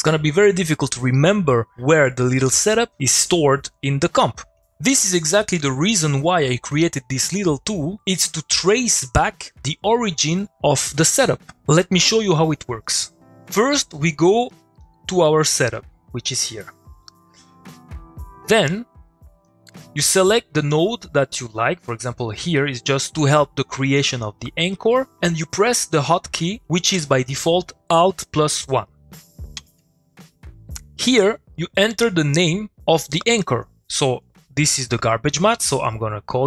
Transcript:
it's going to be very difficult to remember where the little setup is stored in the comp. This is exactly the reason why I created this little tool. It's to trace back the origin of the setup. Let me show you how it works. First, we go to our setup, which is here. Then you select the node that you like. For example, here is just to help the creation of the anchor, and you press the hotkey, which is by default Alt+1. Here you enter the name of the anchor. So this is the garbage mat, so I'm gonna call